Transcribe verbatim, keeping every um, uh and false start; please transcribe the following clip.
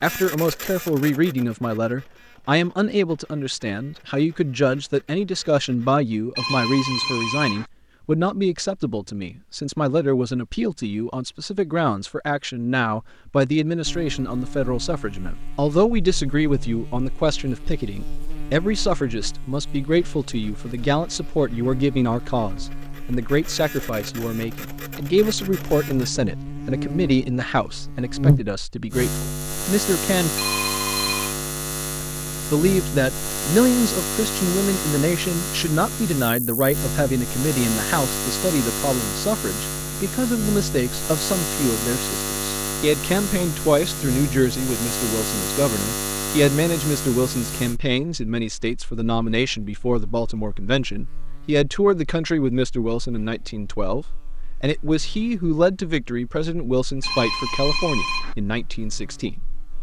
After a most careful rereading of my letter, I am unable to understand how you could judge that any discussion by you of my reasons for resigning would not be acceptable to me, since my letter was an appeal to you on specific grounds for action now by the administration on the federal suffrage amendment. Although we disagree with you on the question of picketing, every suffragist must be grateful to you for the gallant support you are giving our cause and the great sacrifice you are making. It gave us a report in the Senate and a committee in the House and expected us to be grateful. Mister Ken believed that millions of Christian women in the nation should not be denied the right of having a committee in the House to study the problem of suffrage because of the mistakes of some few of their sisters. He had campaigned twice through New Jersey with Mister Wilson as governor. He had managed Mister Wilson's campaigns in many states for the nomination before the Baltimore Convention. He had toured the country with Mister Wilson in nineteen twelve, and it was he who led to victory President Wilson's fight for California in nineteen sixteen.